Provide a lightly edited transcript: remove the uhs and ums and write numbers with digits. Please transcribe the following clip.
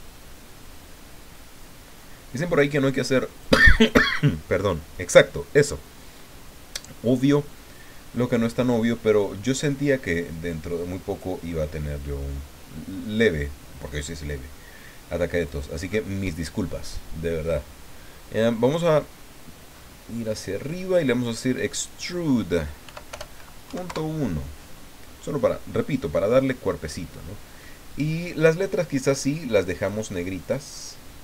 Dicen por ahí que no hay que hacer... Perdón, exacto, eso. Obvio lo que no es tan obvio, pero yo sentía que dentro de muy poco iba a tener yo un leve, porque hoy sí es leve, ataque de tos. Así que mis disculpas, de verdad. Vamos a ir hacia arriba y le vamos a decir extrude .1. Solo para, repito, para darle cuerpecito, ¿no? Y las letras quizás sí las dejamos negritas.